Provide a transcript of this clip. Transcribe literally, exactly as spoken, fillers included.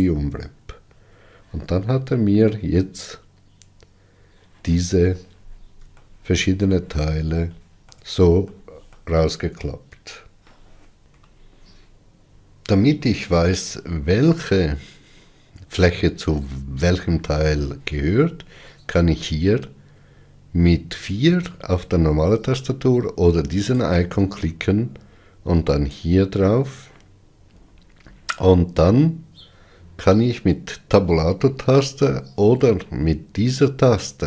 Umwrap. Und dann hat er mir jetzt diese verschiedenen Teile so rausgeklappt. Damit ich weiß, welche Fläche zu welchem Teil gehört, kann ich hier mit vier auf der normalen Tastatur oder diesen Icon klicken und dann hier drauf. Und dann kann ich mit Tabulator-Taste oder mit dieser Taste